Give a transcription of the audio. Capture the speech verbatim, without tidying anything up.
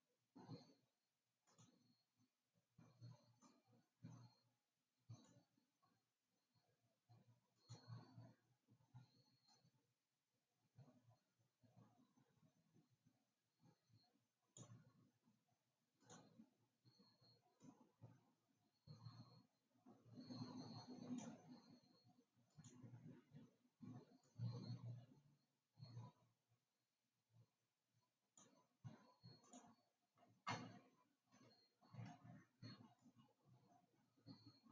(no speech)